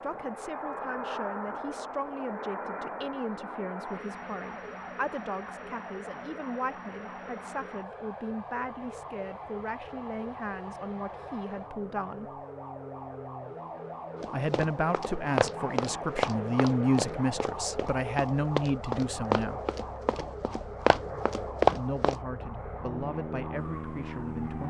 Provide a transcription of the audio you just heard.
Jock had several times shown that he strongly objected to any interference with his quarry. Other dogs, Kaffirs, and even white men had suffered or been badly scared for rashly laying hands on what he had pulled down. I had been about to ask for a description of the young music mistress, but I had no need to do so now. Noble-hearted, beloved by every creature within 20